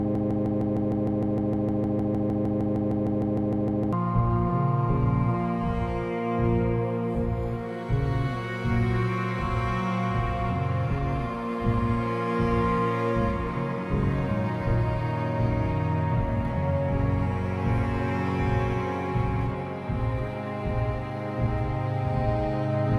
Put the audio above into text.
(no speech)